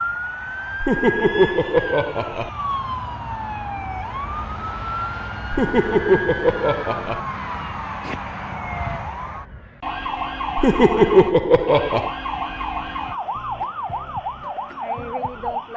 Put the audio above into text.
I really don't